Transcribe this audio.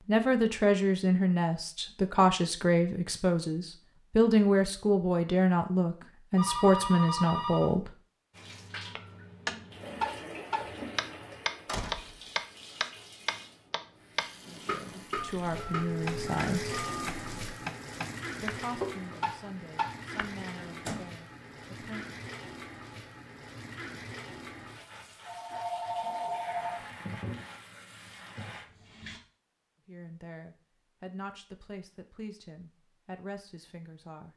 Never the treasures in her nest the cautious grave exposes, building where schoolboy dare not look, and sportsman is not bold. To our penurious size. Their costumes are Sunday, some manner of the day. Here and there, had notched the place that pleased him, at rest his fingers are.